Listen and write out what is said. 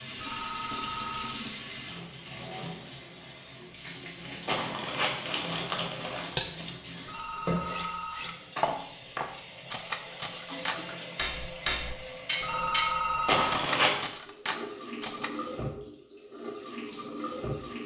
(no speech)